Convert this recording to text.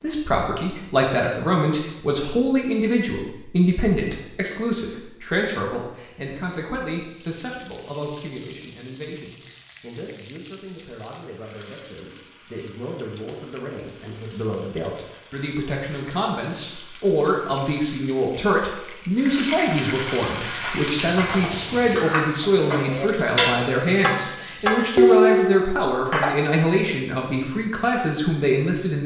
This property, like that of the Romans, was wholly individual, independent, exclusive, transferable, and consequently susceptible of accumulation and invasion. In thus usurping the prerogative of their victors, they ignored the rules of the reign, and if below the belt, for the protection of convents, or of the seigneurial turret, new societies were formed, which silently spread over the soil made fertile by their hands, and which derived their power from the annihilation of the free classes whom they enlisted in